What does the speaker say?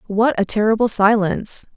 What a terrible silence.